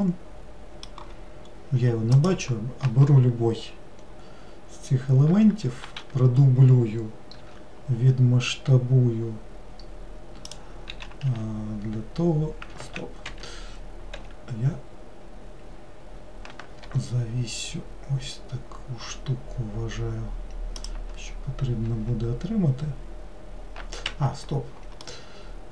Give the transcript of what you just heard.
Я його не бачу, а беру любой з цих елементів, продублюю, відмасштабую для того, стоп, я завісю ось таку штуку, вважаю, що потрібно буде отримати. Стоп.